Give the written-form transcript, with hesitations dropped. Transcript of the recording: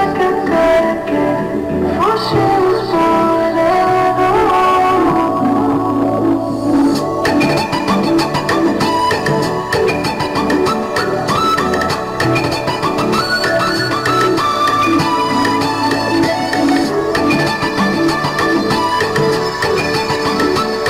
(no speech)